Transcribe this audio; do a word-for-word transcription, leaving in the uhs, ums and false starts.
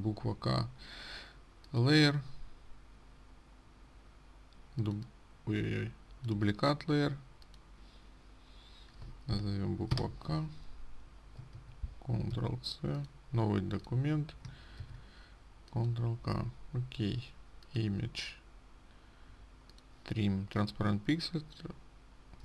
буква К, layer, дуб, ой-ой-ой, дубликат layer, назовем буква К, контрол-C, новый документ, контрол-К, окей, image, trim, transparent pixel,